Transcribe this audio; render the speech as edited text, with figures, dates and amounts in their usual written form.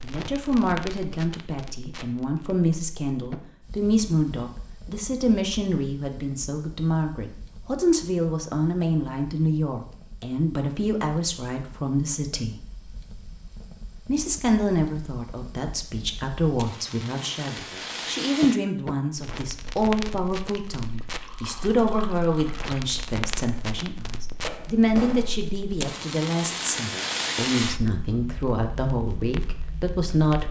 A letter from Margaret had gone to Patty, and one from Mrs. Kendall to Miss Murdock, the city missionary who had been so good to Margaret. Houghtonsville was on the main line to New York, and but a few hours' ride from the city. Mrs. Kendall never thought of that speech afterwards without shuddering. She even dreamed once of this all-powerful tongue. He stood over her with clenched fists and flashing eyes, demanding that she divvy up to the last cent. Almost nothing throughout the whole week that was not